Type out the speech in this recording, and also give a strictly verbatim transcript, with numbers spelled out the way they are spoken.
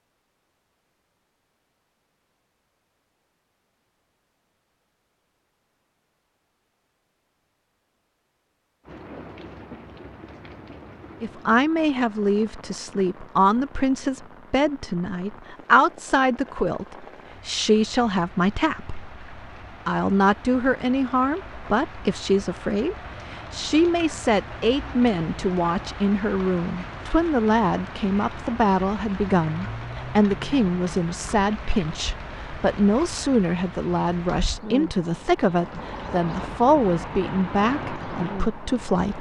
If I may have leave to sleep on the prince's bed tonight, outside the quilt, she shall have my tap. I'll not do her any harm, but if she's afraid, she may set eight men to watch in her room." When the lad came up, the battle had begun, and the king was in a sad pinch. But no sooner had the lad rushed into the thick of it than the foe was beaten back and put to flight.